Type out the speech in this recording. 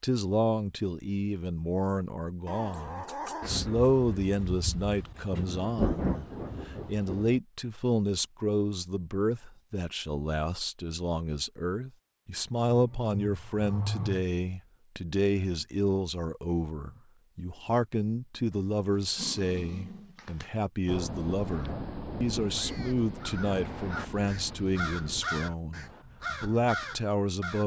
'Tis long till eve and morn are gone, Slow the endless night comes on, And late to fulness grows the birth That shall last as long as earth. You smile upon your friend to day his ills are over. You hearken to the lovers say, And happy is the lover. Seas are smooth to night from France to England strown. Black towers above